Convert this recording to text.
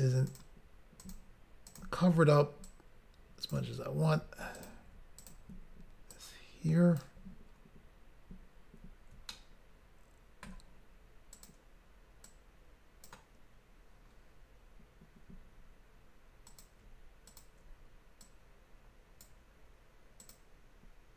isn't covered up as much as I want. This here.